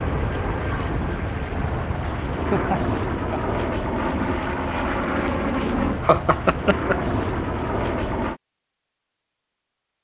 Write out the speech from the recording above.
(no speech)